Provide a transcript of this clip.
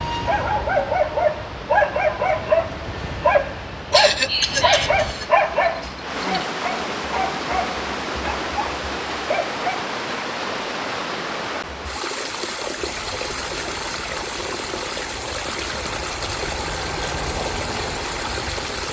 (no speech)